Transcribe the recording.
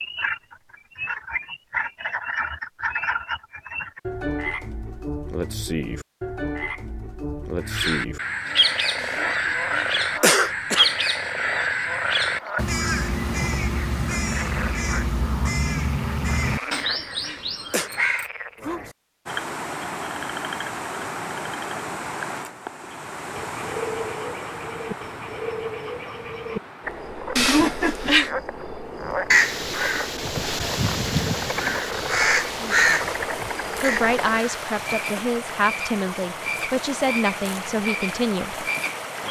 Let's see. Her bright eyes crept up to his half timidly, but she said nothing, so he continued.